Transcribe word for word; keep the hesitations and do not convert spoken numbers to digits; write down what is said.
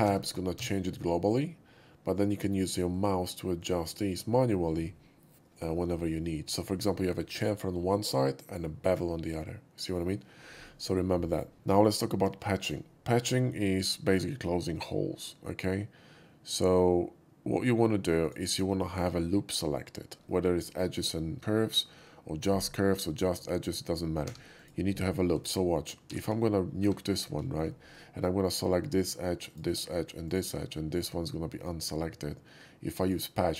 tab's gonna change it globally, but then you can use your mouse to adjust these manually uh, whenever you need. So for example, you have a chamfer on one side and a bevel on the other. See what I mean? So remember that. Now let's talk about patching. Patching is basically closing holes, okay? So what you want to do is you want to have a loop selected, whether it's edges and curves or just curves or just edges, it doesn't matter. You need to have a loop. So watch, if I'm going to nuke this one, right, and I'm going to select this edge, this edge, and this edge, and this one's going to be unselected. If I use patch,